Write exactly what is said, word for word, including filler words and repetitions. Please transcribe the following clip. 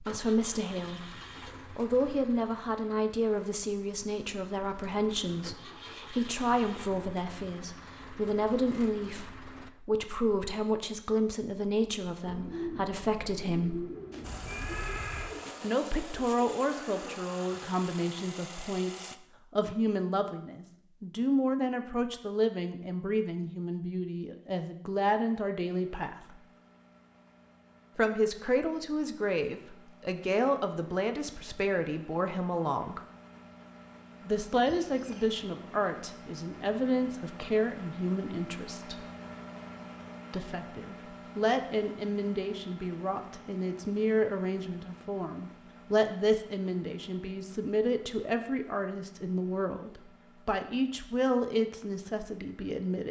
As for Mister Hale, although he had never had an idea of the serious nature of their apprehensions, he triumphed over their fears with an evident relief, which proved how much his glimpse into the nature of them had affected him. No pictorial or sculptural combinations of points of human loveliness do more than approach the living and breathing human beauty as it gladdens our daily path. From his cradle to his grave, a gale of the blandest prosperity bore him along. The slightest exhibition of art is an evidence of care and human interest. Defective. Let an emendation be wrought in its mere arrangement of form. Let this emendation be submitted to every artist in the world. By each will its necessity be admitted.